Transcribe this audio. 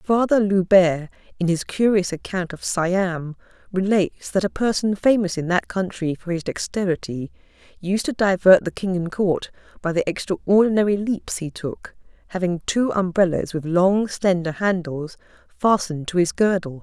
Father Loubert, in his curious account of Siam, relates that a person famous in that country for his dexterity used to divert the king in court by the extraordinary leaps he took, having 2 umbrellas with long, slender handles fastened to his girdle.